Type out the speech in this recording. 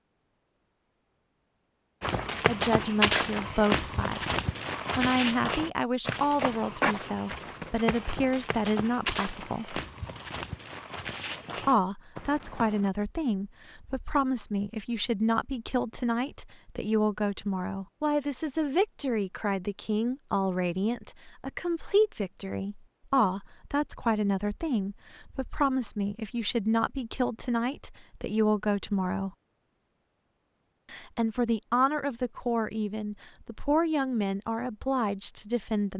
A judge must hear both sides. When I am happy, I wish all the world to be so, but it appears that is not possible." "Ah, that's quite another thing. But promise me, if you should not be killed tonight, that you will go tomorrow." "Why, this is a victory!" cried the King, all radiant. "A complete victory!" "Ah, that's quite another thing. But promise me, if you should not be killed tonight, that you will go tomorrow." "And for the honor of the corps even, the poor young men are obliged to defend themselves."